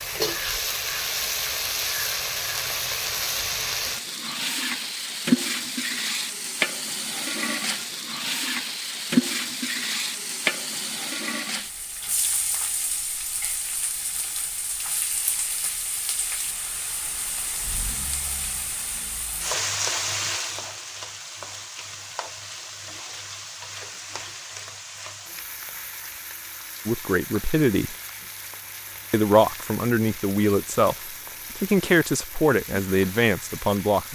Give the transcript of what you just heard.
With great rapidity. The rock from underneath the wheel itself, taking care to support it as they advanced upon blocks